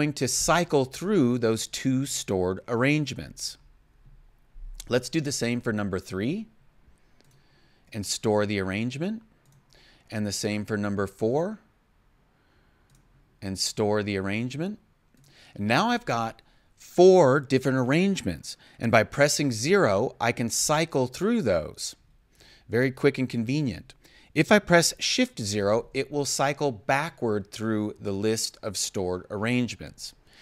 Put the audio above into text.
going to cycle through those two stored arrangements. Let's do the same for number 3 and store the arrangement, and the same for number 4 and store the arrangement. And now I've got 4 different arrangements, and by pressing 0 I can cycle through those. Very quick and convenient. If I press Shift 0, it will cycle backward through the list of stored arrangements.